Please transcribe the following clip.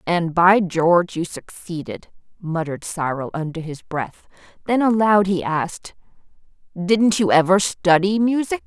"And by George, you succeeded," muttered Cyril under his breath. Then aloud he asked, "Didn't you ever study music?"